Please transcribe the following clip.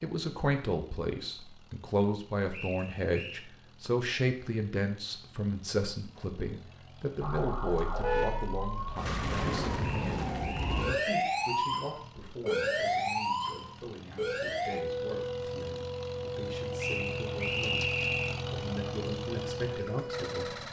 It was a quaint old place, enclosed by a thorn hedge, so shapely and dense from incessant clipping that the mill boy could walk along the top without sinking in, a feat which he often performed as a means of filling out his day's work. The patient saved the world life, but he met with an unexpected obstacle.